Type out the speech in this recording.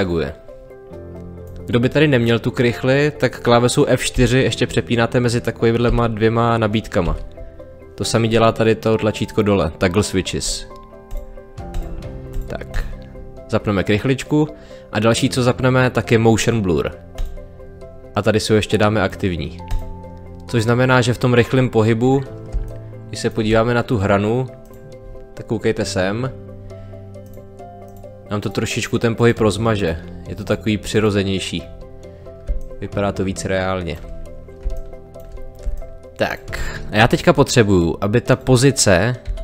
reaguje. Kdo by tady neměl tu krychli, tak klávesu F4 ještě přepínáte mezi takovýma dvěma nabídkama. To sami dělá tady to tlačítko dole, toggle switches. Tak, zapneme krychličku a další, co zapneme, tak je motion blur. A tady si ho ještě dáme aktivní. Což znamená, že v tom rychlém pohybu, když se podíváme na tu hranu, tak koukejte sem, nám to trošičku ten pohyb rozmaže. Je to takový přirozenější. Vypadá to víc reálně. Tak, a já teďka potřebuju, aby ta pozice